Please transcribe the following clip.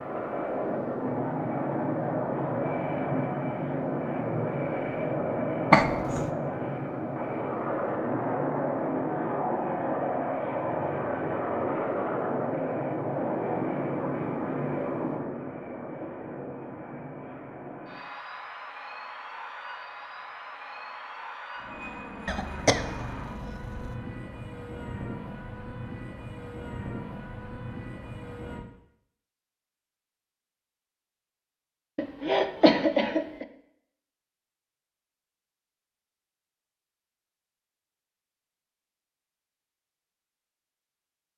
(no speech)